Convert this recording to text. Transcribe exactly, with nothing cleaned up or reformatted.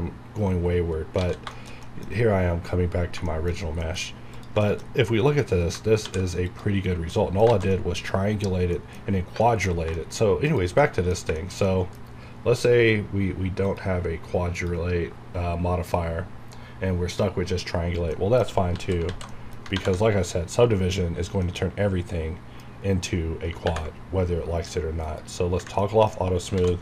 going wayward, but here I am coming back to my original mesh. But if we look at this, this is a pretty good result, and all I did was triangulate it and then quadrulate it. So anyways, back to this thing. So let's say we, we don't have a quadrulate uh, modifier and we're stuck with just triangulate. Well, that's fine too, because like I said, subdivision is going to turn everything into a quad, whether it likes it or not. So let's toggle off auto smooth.